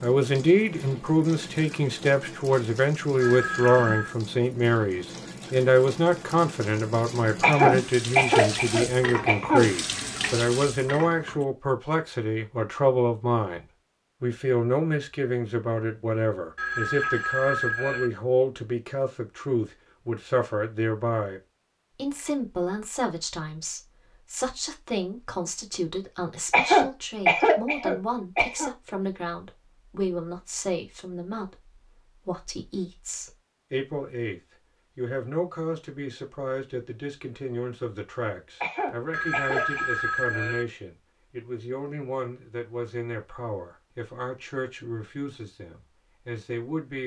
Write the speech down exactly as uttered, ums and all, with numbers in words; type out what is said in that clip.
I was indeed in prudence taking steps towards eventually withdrawing from Saint Mary's, and I was not confident about my permanent adhesion to the Anglican creed, but I was in no actual perplexity or trouble of mind. We feel no misgivings about it whatever, as if the cause of what we hold to be Catholic truth would suffer thereby. In simple and savage times, such a thing constituted an especial trait more than one picks up from the ground, we will not say from the mud, what he eats. April eighth. You have no cause to be surprised at the discontinuance of the tracts. I recognized it as a condemnation. It was the only one that was in their power, if our Church refuses them, as they would be